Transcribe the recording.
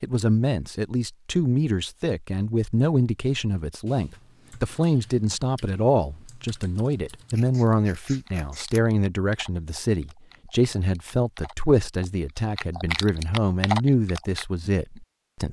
It was immense, at least 2 meters thick, and with no indication of its length. The flames didn't stop it at all, just annoyed it. The men were on their feet now, staring in the direction of the city. Jason had felt the twist as the attack had been driven home and knew that this was it.